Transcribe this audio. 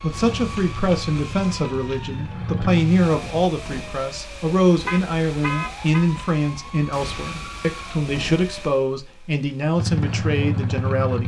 With such a free press in defense of religion, the pioneer of all the free press arose in Ireland and in France and elsewhere, whom they should expose and denounce and betray the generality.